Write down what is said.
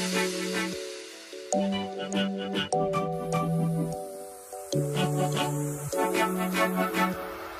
(no speech)